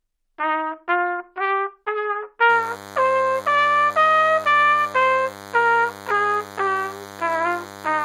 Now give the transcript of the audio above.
(no speech)